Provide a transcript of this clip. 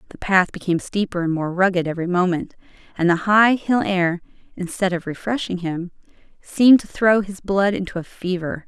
The path became steeper and more rugged every moment, and the high hill air, instead of refreshing him, seemed to throw his blood into a fever.